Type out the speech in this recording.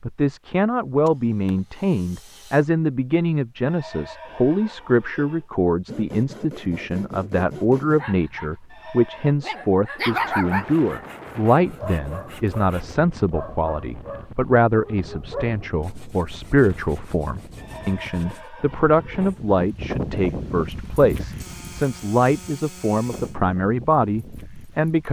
But this cannot well be maintained, as in the beginning of Genesis, Holy Scripture records the institution of that order of nature which henceforth is to endure. Light, then, is not a sensible quality, but rather a substantial or spiritual form. The production of light should take first place, since light is a form of the primary body, and because